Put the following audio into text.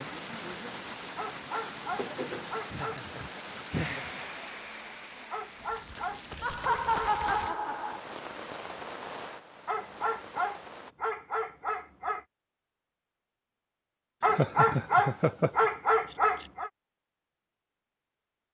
(no speech)